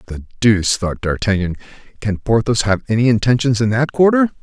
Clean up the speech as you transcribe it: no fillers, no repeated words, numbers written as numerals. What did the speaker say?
"The deuce," thought D'Artagnan. "Can Porthos have any intentions in that quarter?